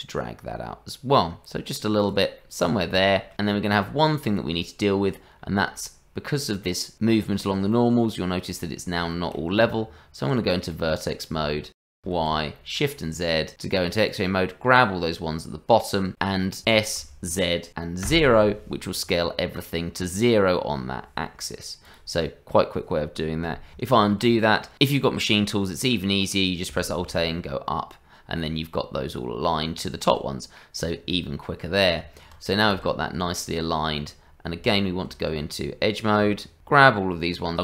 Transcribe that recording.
to drag that out as well. So just a little bit somewhere there, and then we're going to have one thing that we need to deal with, and that's because of this movement along the normals, you'll notice that it's now not all level. So I'm going to go into vertex mode, Y, Shift and Z to go into X-ray mode, grab all those ones at the bottom, and S, Z and 0, which will scale everything to 0 on that axis. So quite a quick way of doing that. If I undo that, if you've got machine tools, it's even easier. You just press Alt A and go up, and then you've got those all aligned to the top ones. So even quicker there. So now we've got that nicely aligned. And again, we want to go into edge mode, grab all of these ones